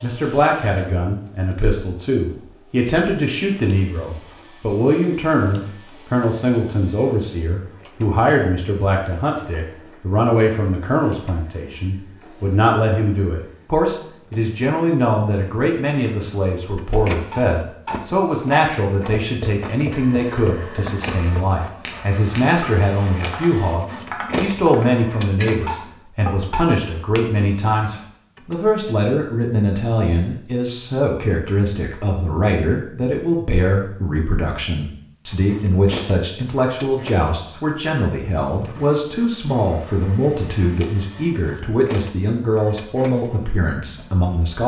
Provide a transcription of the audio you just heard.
Mr. Black had a gun and a pistol too. He attempted to shoot the Negro, but William Turner, Colonel Singleton's overseer, who hired Mr. Black to hunt Dick, to run away from the Colonel's plantation, would not let him do it. Of course, it is generally known that a great many of the slaves were poorly fed, so it was natural that they should take anything they could to sustain life. As his master had only a few hogs, he stole many from the neighbors and was punished a great many times. The first letter, written in Italian, is so characteristic of the writer that it will bear reproduction. The city in which such intellectual jousts were generally held was too small for the multitude that was eager to witness the young girl's formal appearance among the scholars.